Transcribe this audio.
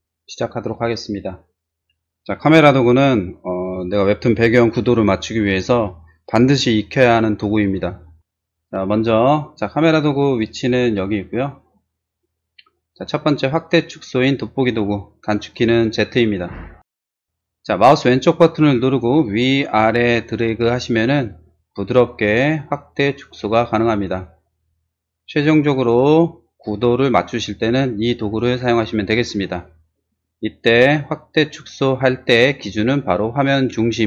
시작하도록 하겠습니다. 자, 카메라 도구는 내가 웹툰 배경 구도를 맞추기 위해서 반드시 익혀야 하는 도구입니다. 자, 먼저 카메라 도구 위치는 여기 있고요. 자, 첫 번째 확대 축소인 돋보기 도구, 단축키는 Z입니다. 자, 마우스 왼쪽 버튼을 누르고 위아래 드래그 하시면은 부드럽게 확대 축소가 가능합니다. 최종적으로 구도를 맞추실 때는 이 도구를 사용하시면 되겠습니다. 이때 확대 축소할 때 기준은 바로 화면 중심